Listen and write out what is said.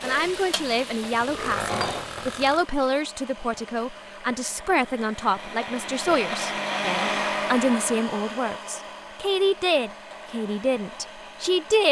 And I'm going to live in a yellow castle, with yellow pillars to the portico and a square thing on top, like Mr. Sawyer's. And in the same old words. Katie did. Katie didn't. She did.